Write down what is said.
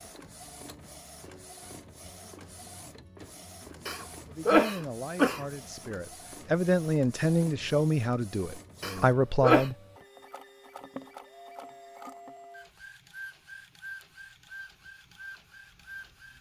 began in a light-hearted spirit, evidently intending to show me how to do it. I replied,